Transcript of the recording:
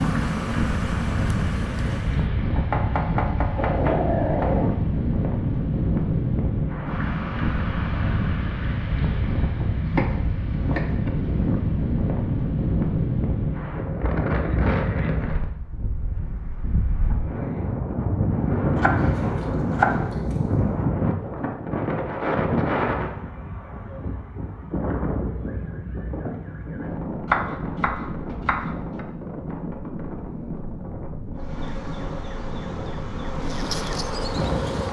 (no speech)